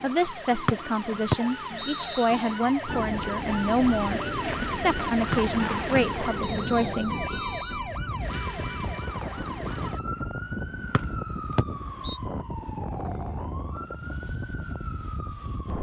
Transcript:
Of this festive composition each boy had one porringer and no more, except on occasions of great public rejoicing.